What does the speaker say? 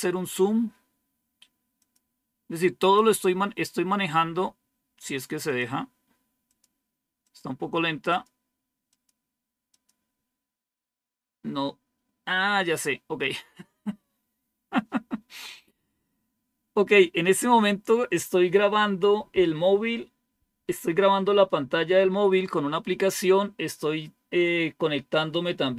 hacer un zoom. Es decir, todo lo estoy manejando, si es que se deja. Está un poco lenta. No. Ah, ya sé. Ok. Ok, en este momento estoy grabando el móvil. Estoy grabando la pantalla del móvil con una aplicación. Estoy conectándome también